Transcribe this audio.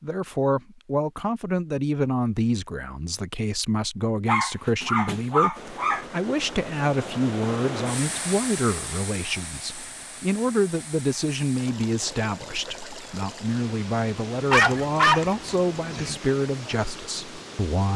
Therefore, while confident that even on these grounds the case must go against a Christian believer, I wish to add a few words on its wider relations, in order that the decision may be established, not merely by the letter of the law, but also by the spirit of justice. 1.